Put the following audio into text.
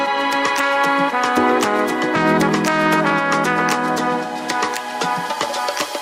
(no speech)